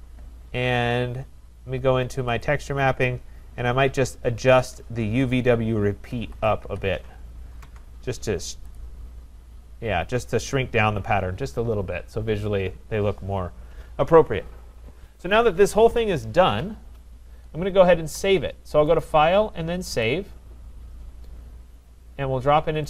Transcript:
And let me go into my texture mapping, and I might just adjust the UVW repeat up a bit, just to shrink down the pattern just a little bit, so visually they look more appropriate. So now that this whole thing is done, I'm going to go ahead and save it. So I'll go to File and then Save, and we'll drop it into